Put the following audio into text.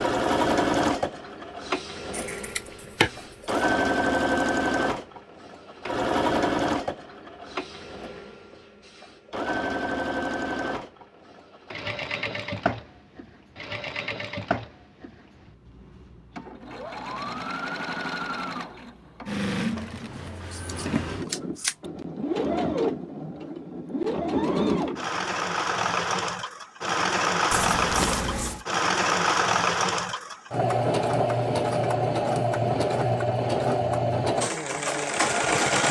(no speech)